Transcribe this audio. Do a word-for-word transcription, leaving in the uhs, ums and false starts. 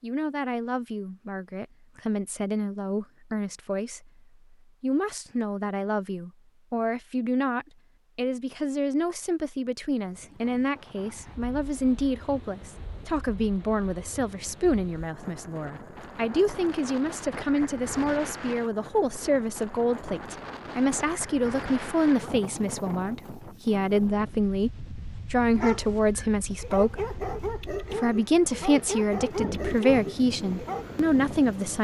"You know that I love you, Margaret," Clement said in a low, earnest voice. "You must know that I love you, or if you do not, it is because there is no sympathy between us, and in that case, my love is indeed hopeless." "Talk of being born with a silver spoon in your mouth, Miss Laura." "I do think as you must have come into this mortal sphere with a whole service of gold plate. I must ask you to look me full in the face, Miss Wilmot," he added laughingly, drawing her towards him as he spoke, "for I begin to fancy you're addicted to prevarication. I know nothing of the